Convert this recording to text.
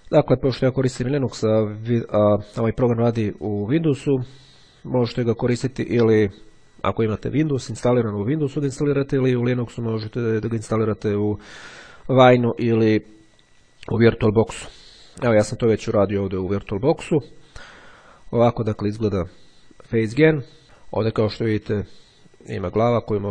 Dakle, pošto ja koristim Linux, a ovaj program radi u Windowsu, možete ga koristiti ili ako imate Windows instaliran u Windowsu da instalirate, ili u Linuxu možete da ga instalirate u Wine-u ili u VirtualBoxu. Evo, ja sam to već uradio ovdje u VirtualBoxu. Ovako dakle izgleda FaceGen. Ovdje kao što vidite ima glava koju